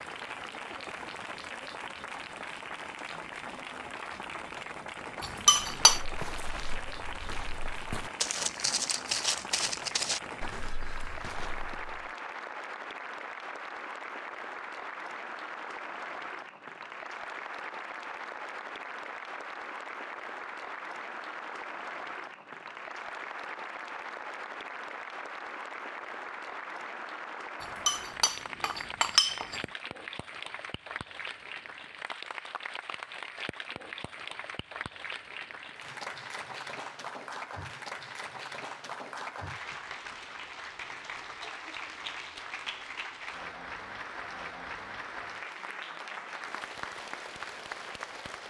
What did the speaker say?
(no speech)